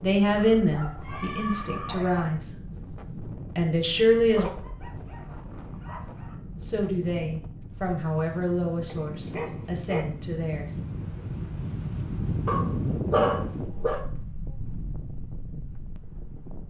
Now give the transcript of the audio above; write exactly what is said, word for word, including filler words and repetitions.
They have in them the instinct to rise. And as surely as so do they, from however low a source, ascend to theirs.